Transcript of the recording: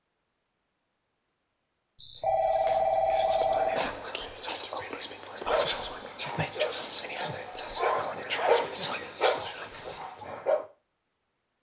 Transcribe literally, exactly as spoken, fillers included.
(no speech)